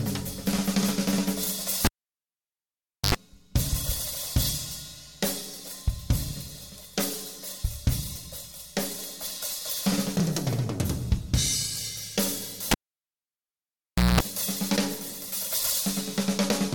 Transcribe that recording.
(no speech)